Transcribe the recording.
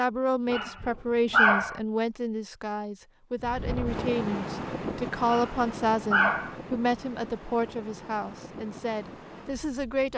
Saburo made his preparations and went in disguise, without any retainers, to call upon Sazin, who met him at the porch of his house, and said, "This is a great